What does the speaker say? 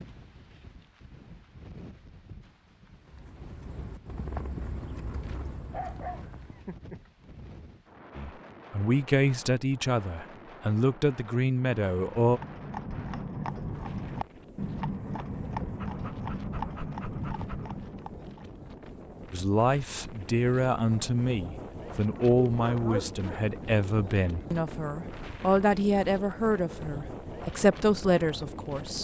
And we gazed at each other and looked at the green meadow all was life dearer unto me than all my wisdom had ever been. Of her, all that he had ever heard of her, except those letters, of course.